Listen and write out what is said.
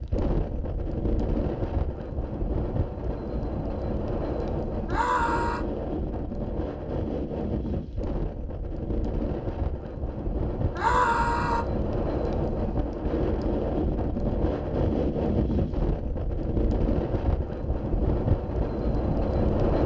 (no speech)